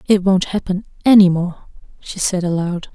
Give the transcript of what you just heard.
It won't happen anymore, she said aloud.